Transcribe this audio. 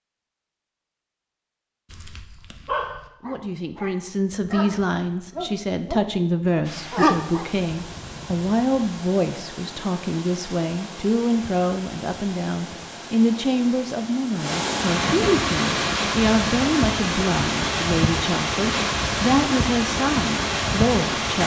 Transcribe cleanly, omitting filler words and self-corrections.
What do you think, for instance, of these lines? She said, touching the verse with her bouquet. A wild voice was talking this way, to and fro, and up and down, in the chambers of memory. Profusion. We are very much obliged, Lady Chelford. That was her sign, Lord Chelford.